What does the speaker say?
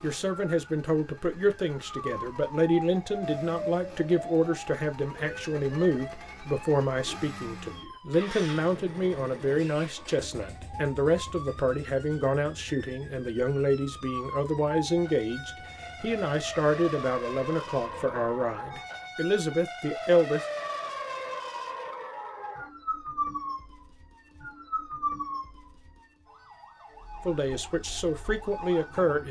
Your servant has been told to put your things together, but Lady Linton did not like to give orders to have them actually moved before my speaking to you. Linton mounted me on a very nice chestnut, and the rest of the party having gone out shooting, and the young ladies being otherwise engaged, he and I started about 11 o'clock for our ride. Elizabeth, the eldest, day which so frequently occur